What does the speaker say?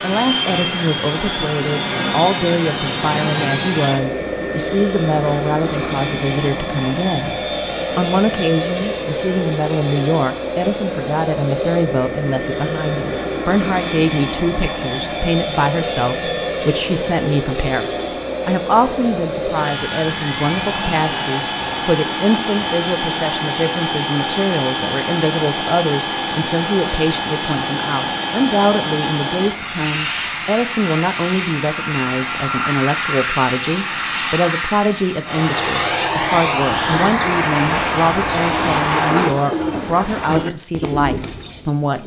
At last Edison was overpersuaded, and all dirty and perspiring as he was, received the medal rather than cause the visitor to come again. On one occasion, receiving the medal in New York, Edison forgot it on the ferry boat and left it behind him. Bernhardt gave me 2 pictures, painted by herself, which she sent me from Paris. I have often been surprised at Edison's wonderful capacity for the instant visual perception of differences in materials that were invisible to others until he would patiently point them out. Undoubtedly, in the days to come, Edison will not only be recognized as an intellectual prodigy, but as a prodigy of industry, of hard work. And one evening, Robert Ann Kennedy in New York brought her out to see the light from what